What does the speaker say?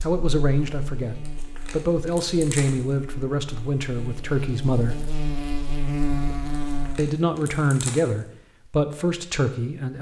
How it was arranged, I forget, but both Elsie and Jamie lived for the rest of the winter with Turkey's mother. They did not return together, but first Turkey and